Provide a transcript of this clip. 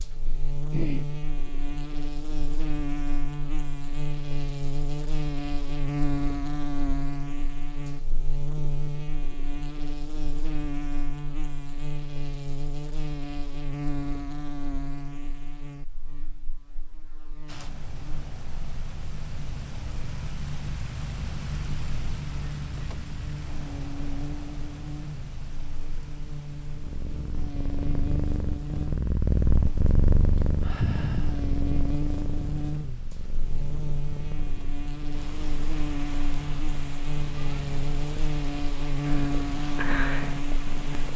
(no speech)